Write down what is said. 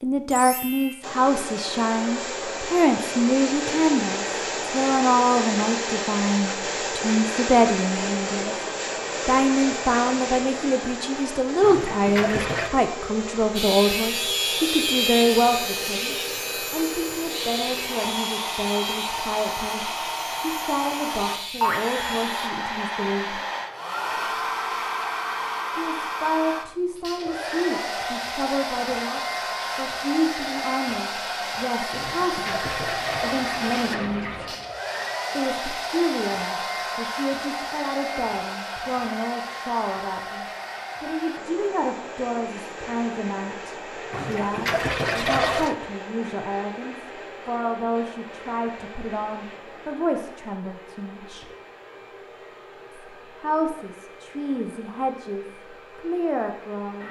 In the darkness houses shine, parents movie candles, till on all the night divine turns the bedroom handles. Diamond found that by making the breeching just a little tighter was quite comfortable for the old horse. He could do very well for the place, and thinking it better to let him have his bed in his quiet place, he sat on the box for the old horse to eat his grave. He was far too sound asleep to be troubled by the watch, but used as an armor, yes, a castle, against many enemies. It was peculiar that he had just got out of bed and thrown an old shawl about him. "What are you doing out of doors this time of the night?" she asked, without quite her usual arrogance, for although she tried to put it on, her voice trembled too much. "Houses, trees, and hedges, clear grow.